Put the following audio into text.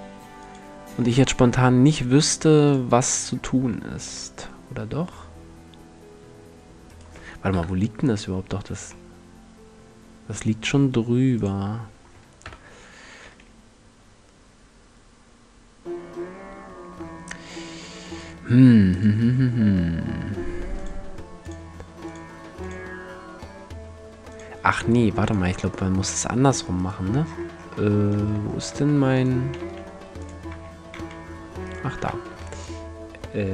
Und ich jetzt spontan nicht wüsste, was zu tun ist. Oder doch? Warte mal, wo liegt denn das überhaupt? Doch, das liegt schon drüber. Ach nee, warte mal, ich glaube, man muss es andersrum machen, ne? Wo ist denn mein... Ach, da.